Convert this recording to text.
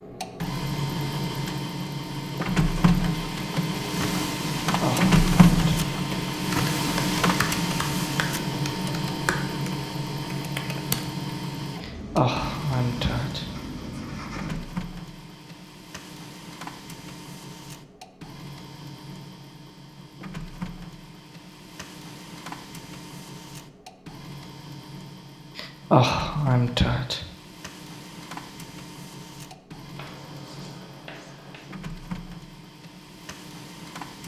Oh, I'm tired. Oh, I'm tired.